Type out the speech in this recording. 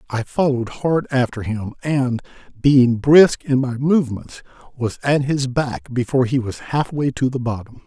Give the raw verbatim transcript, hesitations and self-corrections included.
I followed hard after him, and, being brisk in my movements, was at his back before he was halfway to the bottom.